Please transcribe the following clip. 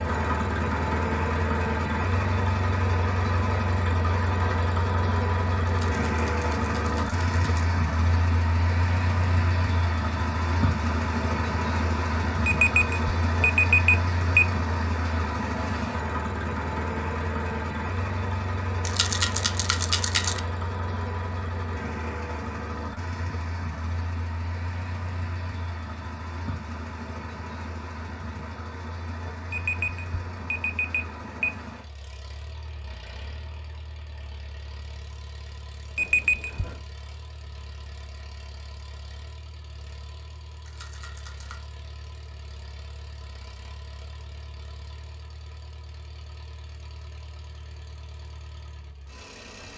(no speech)